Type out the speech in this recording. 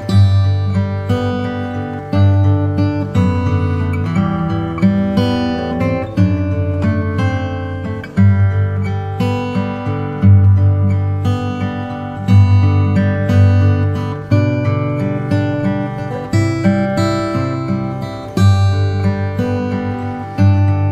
(no speech)